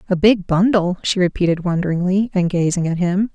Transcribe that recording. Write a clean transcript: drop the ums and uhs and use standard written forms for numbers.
"A big bundle," she repeated wonderingly and gazing at him.